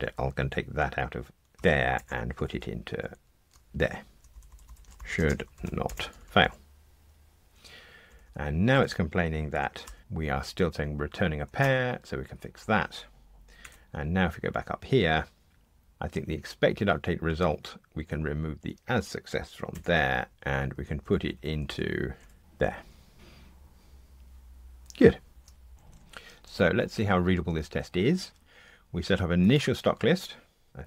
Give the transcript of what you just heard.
I'm going to take that out of there and put it into there. Should not fail. And now it's complaining that we are still saying returning a pair, so we can fix that. And now if we go back up here, I think the expected update result, we can remove the as success from there and we can put it into there. Good. So let's see how readable this test is. We set up an initial stock list. I